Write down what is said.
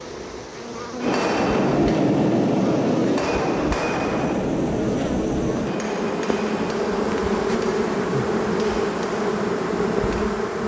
(no speech)